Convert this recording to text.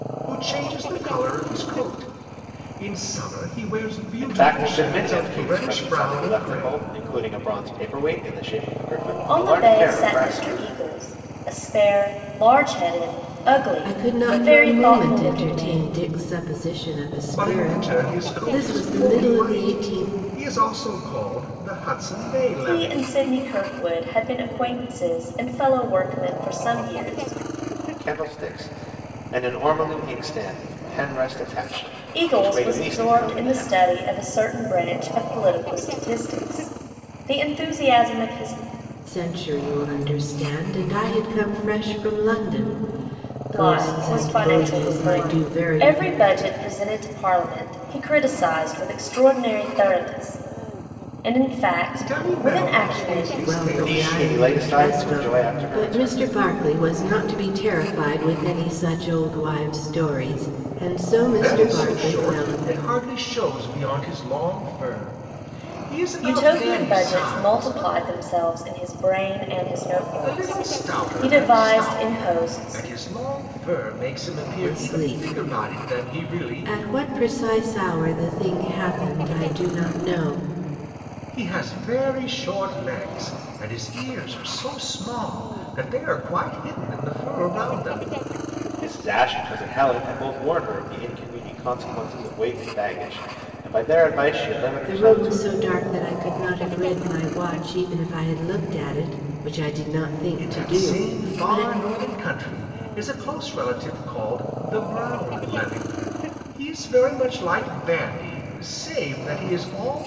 who changes the color of his coat. In summer, he wears beautiful shades of reddish brown and gray, including a bronze paperweight in the shape of a griffin. On the bed sat Mr. Eagles, a spare, large-headed, ugly, I could not for a moment entertain Dick's supposition of a spirit. This was the middle of the 18th. He is also called the Hudson Bay Lemming. He and Sidney Kirkwood had been acquaintances and fellow workmen for some years. Candlesticks and an ormolu inkstand, pen rest attached. Eagles was absorbed in the study of a certain branch of political statistics. The enthusiasm of his century, you'll understand, and I had come fresh from London. Life was financial reform. Every budget presented to Parliament he criticized with extraordinary thoroughness. And in fact, with an action but Mr. Barclay was not to be terrified with any such old wives' stories, and so Mr. Barclay fell. It hardly shows beyond his long fur. Utopian budgets multiplied themselves in his brain and his notebooks. He devised in hosts. And his long fur makes him appear even bigger-bodied than he really is. At what precise hour the thing happened, I do not know. He has very short legs, and his ears are so small that they are quite hidden in the fur around them. Mrs. Ashton and Helen had both warned her of the inconvenient consequences of weight and baggage, and by their advice she had limited herself. The room was so dark that I could not have read my watch even if I had looked at it, which I did not think to do. In that same far northern country is a close relative called the Brown Lemming. He is very much like Bandy, save that he is all